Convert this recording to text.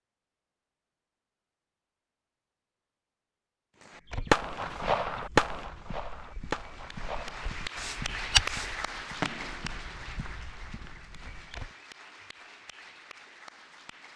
(no speech)